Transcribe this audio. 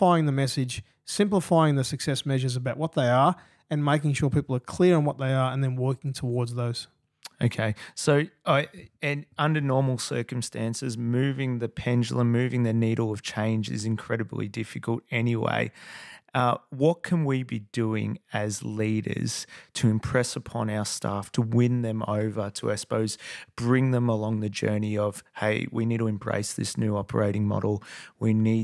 simplifying the message, simplifying the success measures about what they are, and making sure people are clear on what they are, and then working towards those. Okay. So and under normal circumstances, moving the pendulum, moving the needle of change is incredibly difficult anyway. What can we be doing as leaders to impress upon our staff, to win them over, to, I suppose, bring them along the journey of, hey, we need to embrace this new operating model. We need